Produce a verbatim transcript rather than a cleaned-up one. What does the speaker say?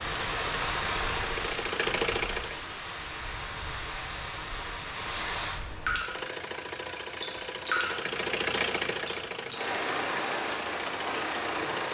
(no speech)